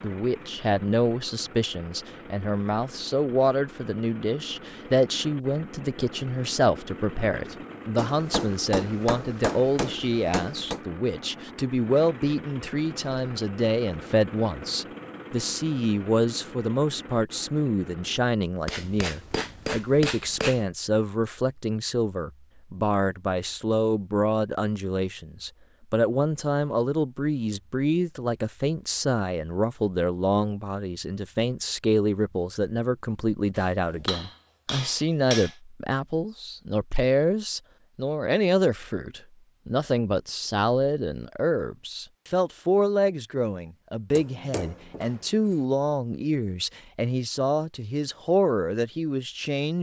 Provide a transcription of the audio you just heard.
The witch had no suspicions, and her mouth so watered for the new dish that she went to the kitchen herself to prepare it. The huntsman said he wanted the old she-ass, the witch, to be well beaten 3 times a day and fed once. The sea was for the most part smooth and shining like a mirror, a great expanse of reflecting silver, barred by slow, broad undulations. But at one time a little breeze breathed like a faint sigh and ruffled their long bodies into faint scaly ripples that never completely died out again. "I see neither apples, nor pears, nor any other fruit. Nothing but salad and herbs." He felt 4 legs growing, a big head, and 2 long ears, and he saw to his horror that he was changed